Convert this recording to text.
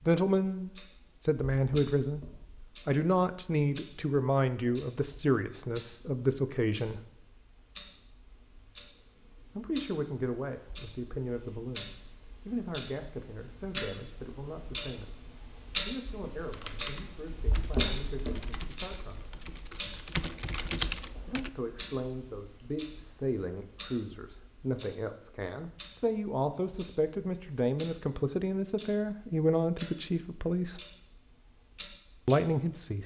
"Gentlemen," said the man who had risen, "I do not need to remind you of the seriousness of this occasion." I'm pretty sure we can get away with the opinion of the balloons, even if our gas container is so damaged that it will not sustain us. If we are still an aeroplane, we need to risk being flat and go to start from. It also explains those big sailing cruisers. Nothing else can. "Say you also suspected Mr. Damon of complicity in this affair?" he went on to the chief of police. Lightning had ceased.